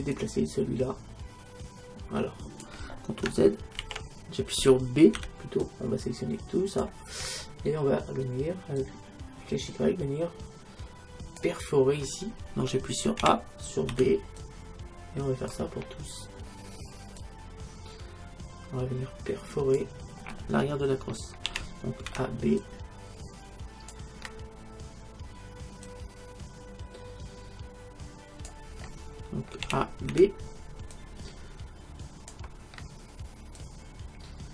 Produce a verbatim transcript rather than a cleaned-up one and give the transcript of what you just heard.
déplacer celui-là. Alors, contrôle Z. J'appuie sur B plutôt. On va sélectionner tout ça. Et on va venir, avec flèche Y, venir perforer ici. Donc j'appuie sur A, sur B. Et on va faire ça pour tous. On va venir perforer l'arrière de la crosse. Donc A, B. Donc A, B.